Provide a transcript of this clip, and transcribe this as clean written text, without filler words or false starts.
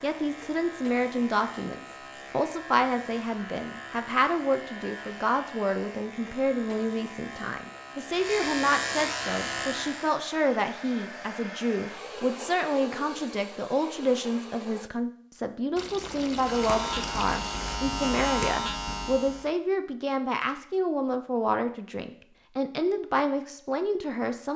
Yet these hidden Samaritan documents, falsified as they had been, have had a work to do for God's word within comparatively recent time. The Savior had not said so, but she felt sure that he, as a Jew, would certainly contradict the old traditions of his country. A beautiful scene by the well of Sychar in Samaria, where the Savior began by asking a woman for water to drink, and ended by explaining to her some